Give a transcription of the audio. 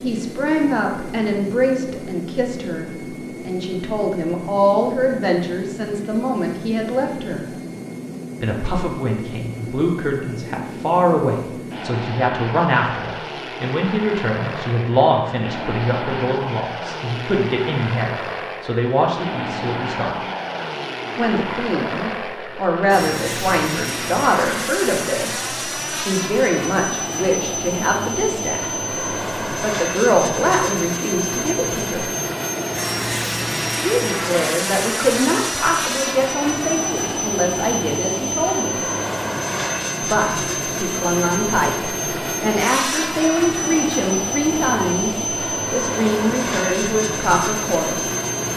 He sprang up and embraced and kissed her, and she told him all her adventures since the moment he had left her. Then a puff of wind came and blew Curdken's hat far away, so he had to run after her, and when he returned, she had long finished putting up her golden locks, and he couldn't get any hair, so they watched the geese till it was dark. When the queen, or rather the swineherd's daughter, heard of this, she very much wished to have the distaff, but the girl flatly refused to give it to her. She declared that we could not possibly get home safely unless I did as he told me. But he clung on tight, and after failing to reach him 3 times, the stream returned to its proper course,